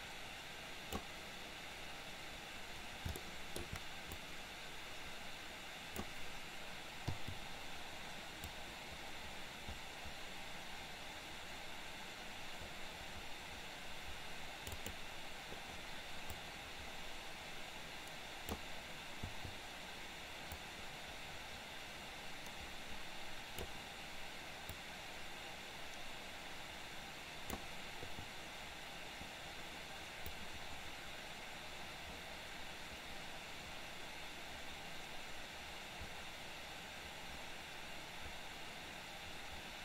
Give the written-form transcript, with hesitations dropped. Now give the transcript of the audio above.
(no speech)